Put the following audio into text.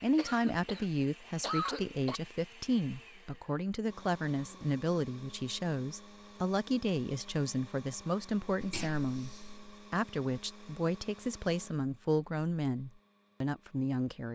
any time after the youth has reached the age of 15, according to the cleverness and ability which he shows. A lucky day is chosen for this most important ceremony, after which the boy takes his place among full-grown men, and up from the young carriage.